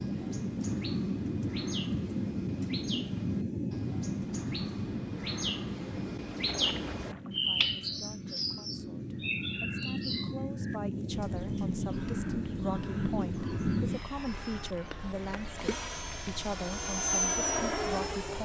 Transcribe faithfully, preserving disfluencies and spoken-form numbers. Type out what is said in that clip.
By his darker consort, and standing close by each other on some distant rocky point is a common feature in the landscape, each other on some distant rocky point